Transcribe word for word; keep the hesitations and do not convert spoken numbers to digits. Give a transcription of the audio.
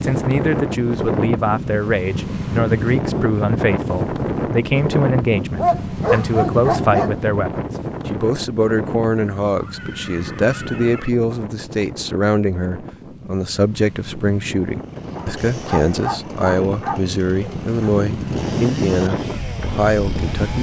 Since neither the Jews would leave off their rage, nor the Greeks prove unfaithful, they came to an engagement, and to a close fight with their weapons. She boasts about her corn and hogs, but she is deaf to the appeals of the states surrounding her on the subject of spring shooting. Alaska, Kansas, Iowa, Missouri, Illinois, Indiana, Ohio, Kentucky,